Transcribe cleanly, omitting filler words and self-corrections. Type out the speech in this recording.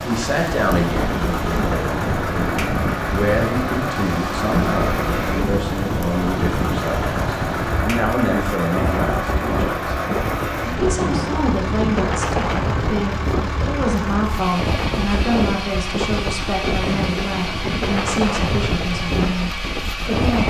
He sat down again, where he continued somehow listening to one of the different subjects, and now and then filling class projects. Yes, I'm sorry that Blaine got stuck up there. It wasn't my fault, and I've done my best to show respect by letting it out, and it seems sufficient as a man. But then I